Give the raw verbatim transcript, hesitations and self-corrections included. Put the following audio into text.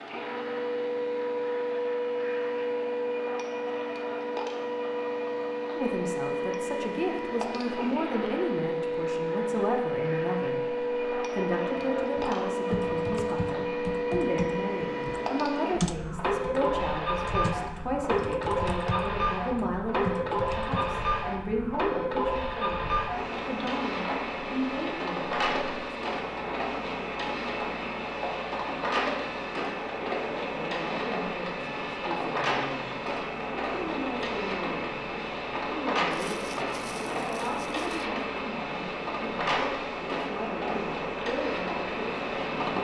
With himself that such a gift was worth more than any marriage portion whatsoever in another, conducted her to the palace of the king his father, and there married her. Among other things, this poor child was forced twice a day to travel half a mile around the house, and bring home a pitcher of water, to buy her and make her.